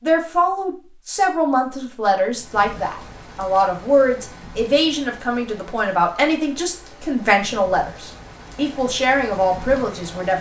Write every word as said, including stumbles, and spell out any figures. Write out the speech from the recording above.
There followed several months of letters like that. A lot of words, evasion of coming to the point about anything, just conventional letters. Equal sharing of all privileges were never